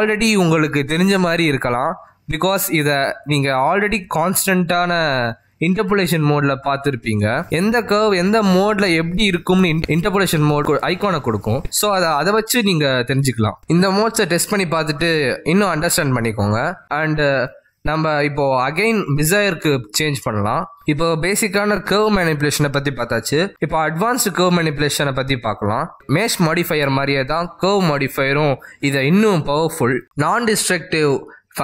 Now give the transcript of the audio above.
Already உங்களுக்கு தெரிஞ்ச மாதிரி இருக்கலாம். பிகாஸ் இதை நீங்கள் ஆல்ரெடி கான்ஸ்டன்டான இன்டர்போலேஷன் மோடில் பார்த்துருப்பீங்க. எந்த கர்வ் எந்த மோடில் எப்படி இருக்கும்னு இன்டர்போலேஷன் மோட் ஐகானை கொடுக்கும். ஸோ அதை வச்சு நீங்கள் தெரிஞ்சுக்கலாம். இந்த மோட்ஸை டெஸ்ட் பண்ணி பார்த்துட்டு இன்னும் அண்டர்ஸ்டாண்ட் பண்ணிக்கோங்க. அண்டு நம்ம இப்போ அகைன் பிசையருக்கு சேஞ்ச் பண்ணலாம். இப்போ பேசிக்கான கர்வ் மேனிபுலேஷனை பற்றி பார்த்தாச்சு. இப்போ அட்வான்ஸ்டு கர்வ் மேனிபுலேஷனை பற்றி பார்க்கலாம். மேஷ் மாடிஃபையர் மாதிரியே தான் கர்வ் மாடிஃபையரும் இதை இன்னும் பவர்ஃபுல். நான் டிஸ்ட்ரக்டிவ்